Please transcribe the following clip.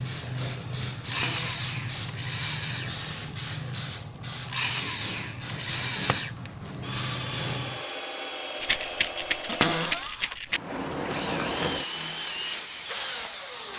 (no speech)